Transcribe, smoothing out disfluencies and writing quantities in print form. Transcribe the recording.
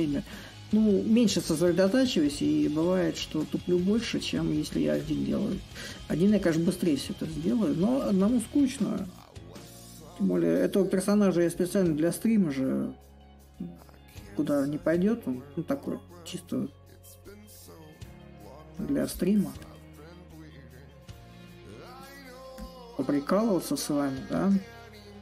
Ну, меньше сосредотачиваюсь, и бывает, что туплю больше, чем если я один делаю. Один я, конечно, быстрее все это сделаю, но одному скучно. Тем более, этого персонажа я специально для стрима же куда не пойдет, он ну, такой чисто для стрима. Поприкалываться с вами, да?